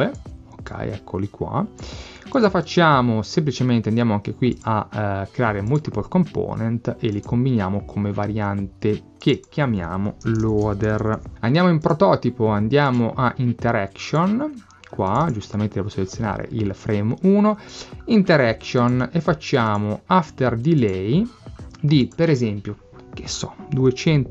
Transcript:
Ok, eccoli qua. Cosa facciamo? Semplicemente andiamo anche qui a creare multiple component e li combiniamo come variante che chiamiamo loader. Andiamo in prototipo, andiamo a interaction, qua giustamente devo selezionare il frame 1, interaction, e facciamo after delay di, per esempio, che so, 200